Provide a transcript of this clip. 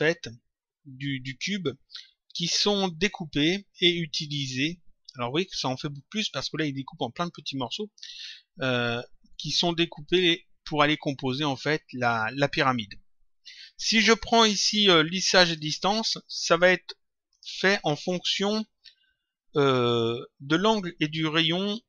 fait du cube qui sont découpés et utilisés. Alors vous voyez que ça en fait beaucoup plus parce que là il découpe en plein de petits morceaux qui sont découpés pour aller composer en fait la pyramide. Si je prends ici lissage et distance, ça va être fait en fonction de l'angle et du rayon